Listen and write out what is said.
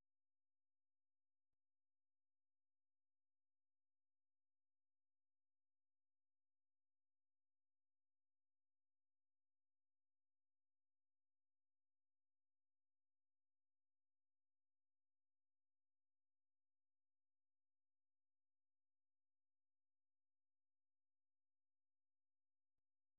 (no speech)